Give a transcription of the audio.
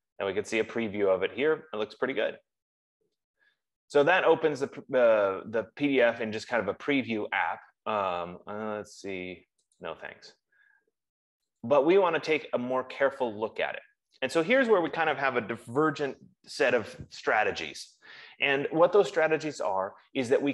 And we can see a preview of it here. It looks pretty good. So that opens the PDF in just kind of a preview app. Let's see, no thanks. But we want to take a more careful look at it. And so here's where we kind of have a divergent set of strategies. And what those strategies are is that we